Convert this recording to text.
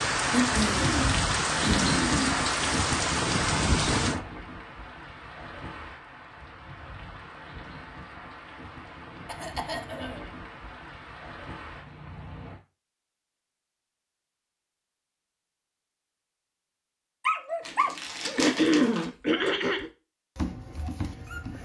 (no speech)